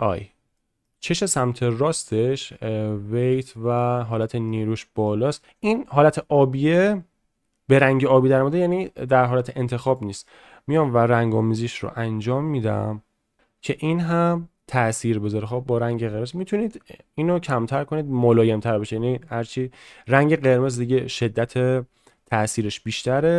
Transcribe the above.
آی. چش سمت راستش ویت و حالت نیروش بالاست. این حالت آبیه به رنگ آبی در اومده، یعنی در حالت انتخاب نیست. میام و رنگ آمیزیش رو انجام میدم که این هم تأثیر بذاره. خب با رنگ قرمز میتونید اینو کمتر کنید، ملایم‌تر بشه، یعنی هرچی رنگ قرمز دیگه شدت تأثیرش بیشتره